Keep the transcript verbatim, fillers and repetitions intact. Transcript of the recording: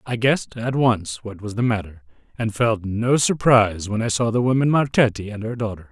I guessed at once what was the matter, and felt no surprise when I saw the woman Marchetti and her daughter.